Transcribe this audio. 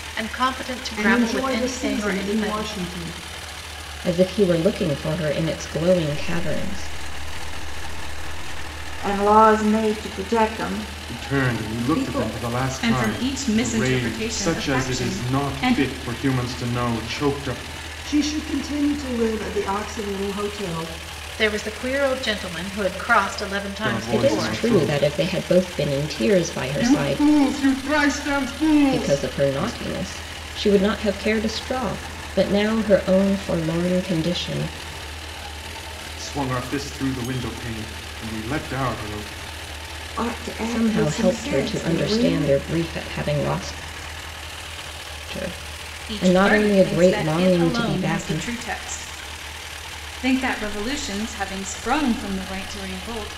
and competent to grapple with anything or anybody. Washington. As if he were looking for her in its glowing caverns. And laws made to protect them. He turned and he looked at them for the last time. And from each misinterpretation such as it is not fit for humans to know, choked up. She should continue to live at the Occidental Hotel. There was the queer old gentleman who had crossed 11 times before. It is true that if they had both been in tears by her side, because of her naughtiness, she would not have cared a straw. But now her own forlorn condition. Swung our fists through the window pane, and we leapt out, somehow helped her to understand their grief at having lost her. And not only a great longing to be back in true text. Think that revolutions, having sprung from the right to revolt,